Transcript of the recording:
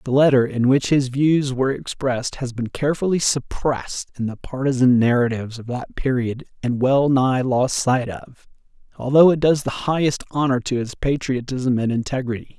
The letter in which his views were expressed has been carefully suppressed in the partisan narratives of that period and well nigh lost sight of, although it does the highest honor to his patriotism and integrity.